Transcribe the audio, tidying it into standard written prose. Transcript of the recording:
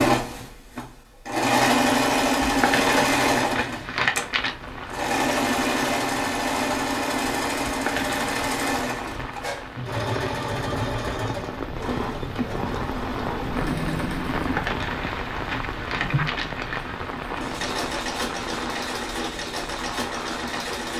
(no speech)